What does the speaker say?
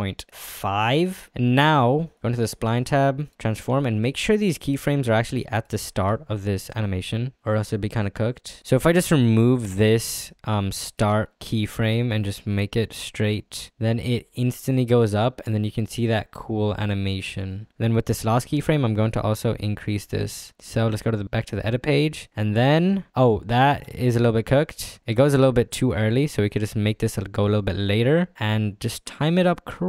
0.5. And now go into the spline tab, transform, and make sure these keyframes are actually at the start of this animation, or else it'd be kind of cooked. So if I just remove this start keyframe and just make it straight, then it instantly goes up, and then you can see that cool animation. Then with this last keyframe, I'm going to also increase this. So let's go to back to the edit page, and then that is a little bit cooked. It goes a little bit too early, so we could just make this go a little bit later and just time it up correctly.